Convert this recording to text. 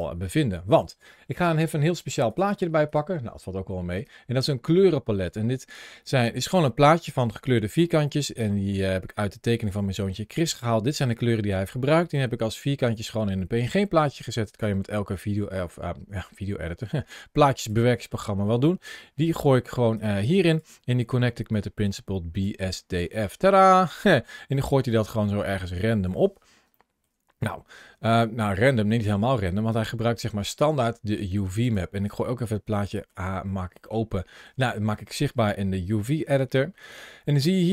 bevinden. Want ik ga even een heel speciaal plaatje erbij pakken. Nou, dat valt ook wel mee. En dat is een kleurenpalet. En dit is gewoon een plaatje van gekleurde vierkantjes. En die heb ik uit de tekening van mijn zoontje Chris gehaald. Dit zijn de kleuren die hij heeft gebruikt. Die heb ik als vierkantjes gewoon in een PNG-plaatje gezet. Dat kan je met elke video-editor, plaatjesbewerkingsprogramma wel doen. Die gooi ik gewoon hierin. En die connect ik met de Principled BSDF. Tadaa! En dan gooit hij dat gewoon zo ergens random op. Nou, random, niet helemaal random, want hij gebruikt zeg maar standaard de UV-map. En ik gooi ook even het plaatje, maak ik open, maak ik zichtbaar in de UV-editor. En dan zie je hier